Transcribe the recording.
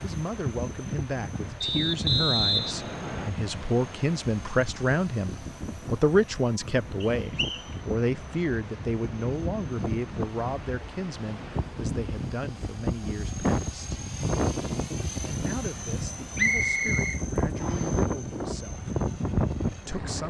His mother welcomed him back with tears in her eyes, and his poor kinsmen pressed round him. But the rich ones kept away, for they feared that they would no longer be able to rob their kinsmen as they had done for many years past. And out of this, the evil spirit gradually wriggled himself. It took some